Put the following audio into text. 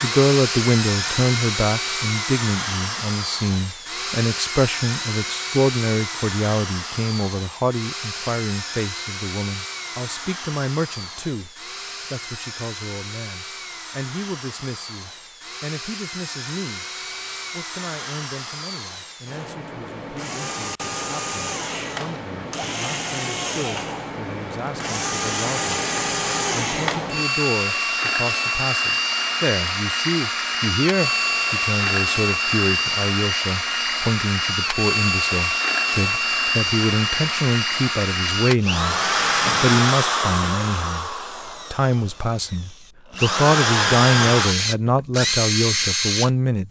The girl at the window turned her back indignantly on the scene. An expression of extraordinary cordiality came over the haughty, inquiring face of the woman. "I'll speak to my merchant, too," that's what she calls her old man, "and he will dismiss you. And if he dismisses me, what can I earn then from anyone?" In answer to his repeated inquiry to the captain, Thorndyke at last understood that he was asking for their lodgings, and pointed to a door across the passage. "There, you hear?" he turned with a sort of fury to Alyosha, pointing to the poor imbecile. That he would intentionally keep out of his way now, but he must find him anyhow. Time was passing. The thought of his dying elder had not left Alyosha for 1 minute.